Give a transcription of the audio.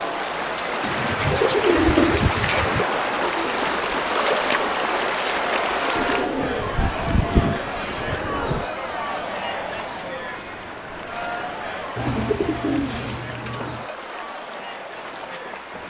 (no speech)